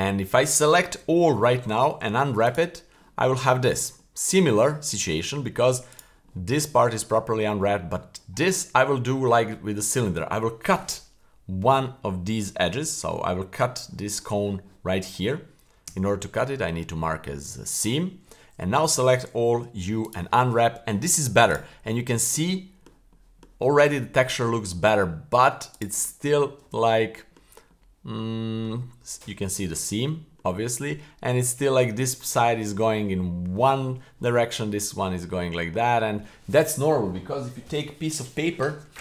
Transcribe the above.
And if I select all right now and unwrap it, I will have this similar situation because this part is properly unwrapped, but this I will do like with the cylinder. I will cut one of these edges, so I will cut this cone right here. In order to cut it, I need to mark as a seam. And now select all, U, and unwrap, and this is better. And you can see already the texture looks better, but it's still like, you can see the seam, obviously, and it's still like this side is going in one direction, this one is going like that, and that's normal because if you take a piece of paper